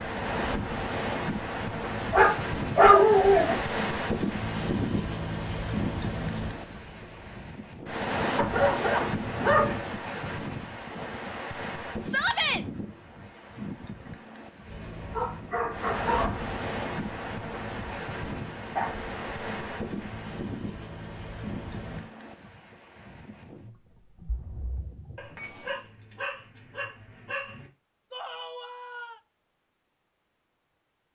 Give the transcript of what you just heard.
(no speech)